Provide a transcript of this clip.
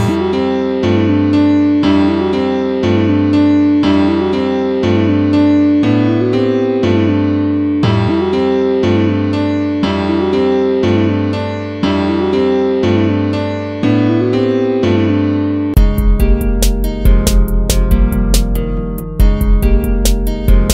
(no speech)